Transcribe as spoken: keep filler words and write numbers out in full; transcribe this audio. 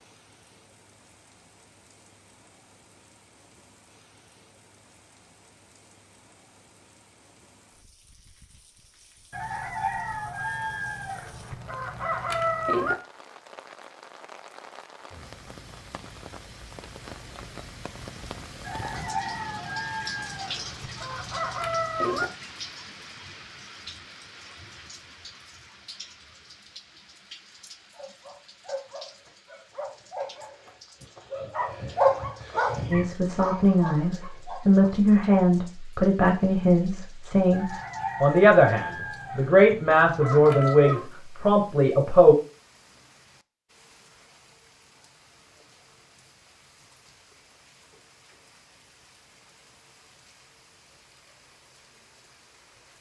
With softening eyes, and lifting her hand, put it back in his, saying, "On the other hand, the great mass of Northern Whigs promptly opposed."